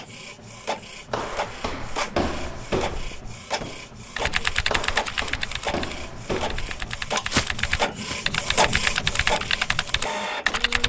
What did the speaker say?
(no speech)